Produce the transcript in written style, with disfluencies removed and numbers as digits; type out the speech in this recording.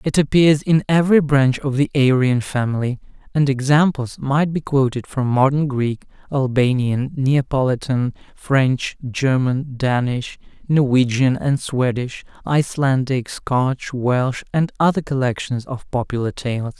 It appears in every branch of the Aryan family, and examples might be quoted from modern Greek, Albanian, Neapolitan, French, German, Danish, Norwegian and Swedish, Icelandic, Scotch, Welsh, and other collections of popular tales.